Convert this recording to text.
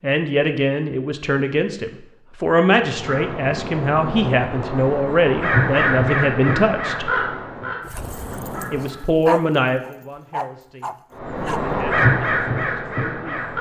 and yet again it was turned against him. For a magistrate asked him how he happened to know already that nothing had been touched. It was poor, maniacal von Hellstein.